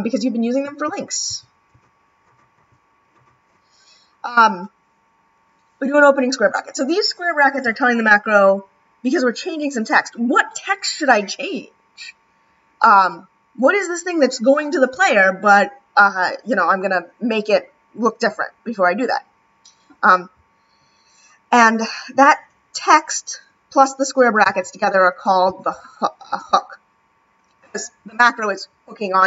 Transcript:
because you've been using them for links. We do an opening square bracket. So these square brackets are telling the macro, because we're changing some text, what text should I change? What is this thing that's going to the player, but, you know, I'm going to make it look different before I do that. And that text plus the square brackets together are called a hook. Because the macro is hooking on